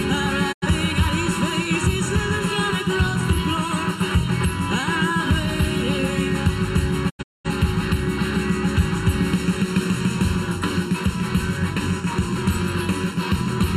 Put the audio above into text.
(no speech)